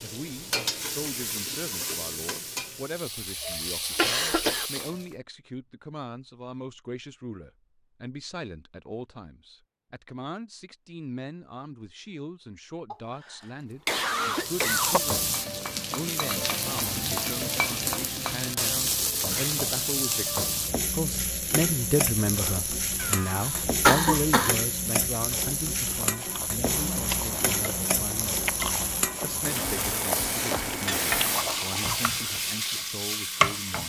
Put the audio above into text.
But we, soldiers and servants of our Lord, whatever position we occupy, may only execute the commands of our most gracious ruler, and be silent at all times. At command, 16 men armed with shields and short darts landed, and stood in 2 ranks. Only then armed with the eternal command reached his hand down and end the battle with victory. Of course, Megan did remember her, and now all the little girls went around hunting for fun, and every possible kind of fun. Thus Ned bade his thanks to the while he strengthened his anxious soul with golden wine.